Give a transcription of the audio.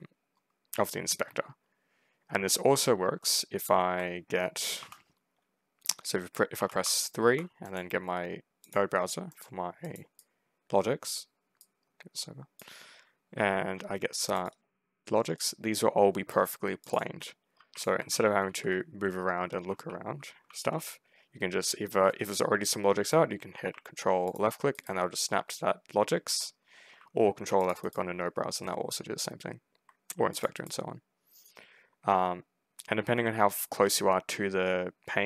inspector. And this also works if I get, so if I press 3 and then get my node browser for my logics, and I get some logics, these will all be perfectly planed. So instead of having to move around and look around stuff, you can just, if there's already some logics out, you can hit Control left click and that'll just snap to that logics, or Control left click on a node browser and that will also do the same thing, or inspector and so on. And depending on how close you are to the pane,